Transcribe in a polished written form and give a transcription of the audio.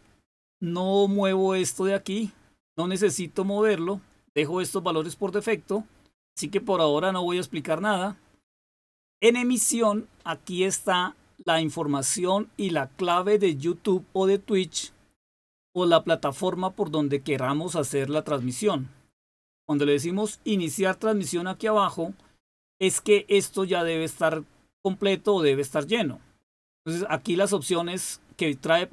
no muevo esto de aquí, no necesito moverlo, dejo estos valores por defecto, así que por ahora no voy a explicar nada. En emisión, aquí está la información y la clave de YouTube o de Twitch o la plataforma por donde queramos hacer la transmisión. Cuando le decimos iniciar transmisión aquí abajo, es que esto ya debe estar completo o debe estar lleno. Entonces aquí las opciones que trae